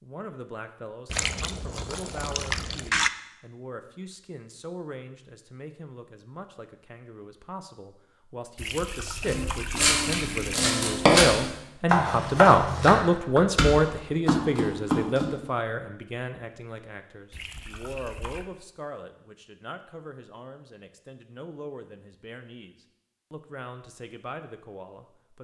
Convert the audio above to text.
One of the blackfellows had come from a little bower of trees and wore a few skins so arranged as to make him look as much like a kangaroo as possible, whilst he worked a stick which he intended for the kangaroo's tail, and he hopped about. Dot looked once more at the hideous figures as they left the fire and began acting like actors. He wore a robe of scarlet which did not cover his arms and extended no lower than his bare knees. He looked round to say goodbye to the koala,